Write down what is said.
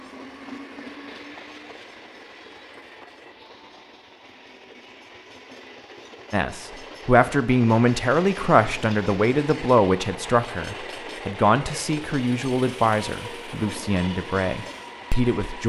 who, after being momentarily crushed under the weight of the blow which had struck her, had gone to seek her usual adviser, Lucien Debray, repeated with